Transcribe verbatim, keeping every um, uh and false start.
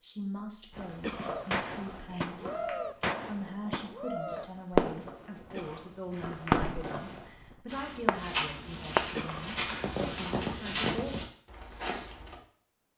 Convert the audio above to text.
She must go and see Pansy. From her she couldn't turn away. Of course, it's all none of my business, but I feel happier since I've seen her. It's been good for us all.